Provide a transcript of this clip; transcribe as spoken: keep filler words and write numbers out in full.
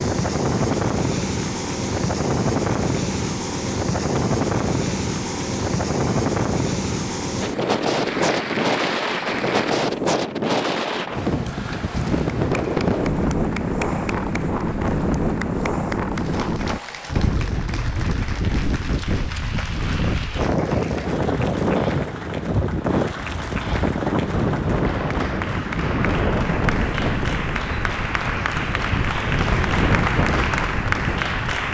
(no speech)